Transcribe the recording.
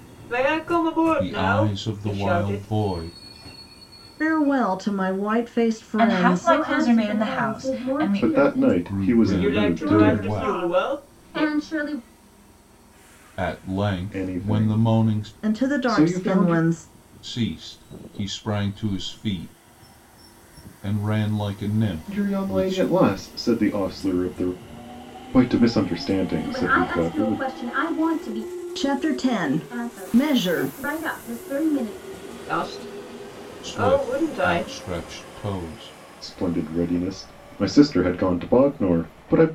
May I come aboard now? The eyes of the wild boy. Farewell to my white-faced friends. And half my clothes are made in the house. But that night, he was in the mood to do well. And surely... At length, when the moanings and to the dark-skinned ones ceased, he sprang to his feet and ran like a nymph. Your young lady at last, said the ostler of the... Quite a misunderstanding, said the doctor. When I ask you a question, I want to be... Chapter 10. Measure. Right up, just 30 minutes. Lost. Oh, wouldn't I? Outstretched toes. Splendid readiness. My sister had gone to Bognor, but I